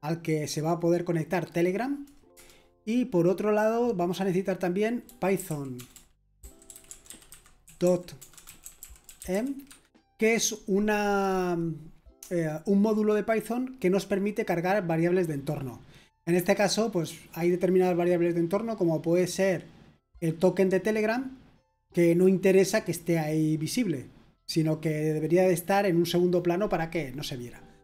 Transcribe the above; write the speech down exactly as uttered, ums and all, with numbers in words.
al que se va a poder conectar Telegram. Y por otro lado vamos a necesitar también Python punto env, que es una, eh, un módulo de Python que nos permite cargar variables de entorno. En este caso, pues hay determinadas variables de entorno, como puede ser el token de Telegram, que no interesa que esté ahí visible, sino que debería de estar en un segundo plano para que no se viera.